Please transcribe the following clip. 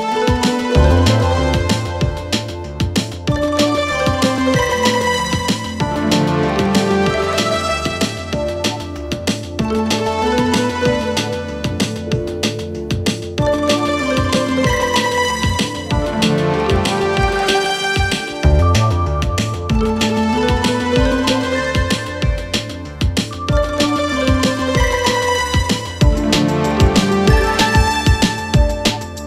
(no speech)